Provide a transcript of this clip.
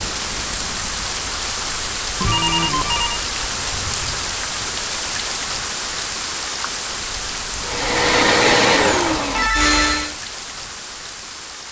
(no speech)